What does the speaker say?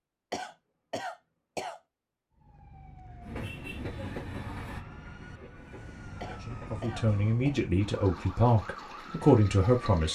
Of returning immediately to Oakley Park, according to her promise.